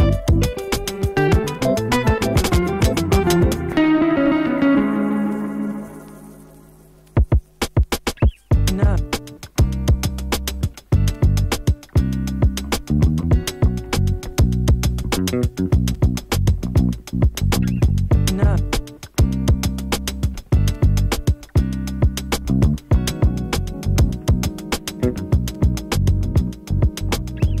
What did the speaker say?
(no speech)